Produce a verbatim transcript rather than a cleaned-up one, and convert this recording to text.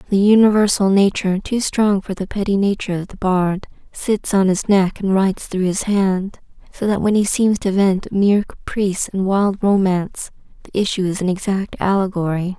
The universal nature, too strong for the petty nature of the bard, sits on his neck and writes through his hand, so that when he seems to vent mere caprice and wild romance, the issue is an exact allegory.